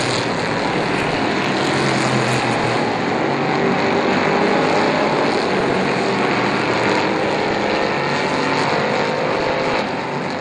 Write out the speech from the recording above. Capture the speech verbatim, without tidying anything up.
(no speech)